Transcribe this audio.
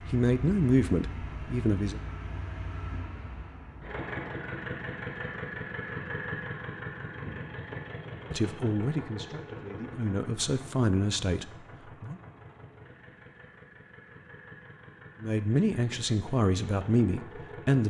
He made no movement, even of his... already constructively the owner of so fine an estate. He made many anxious inquiries about Mimi and the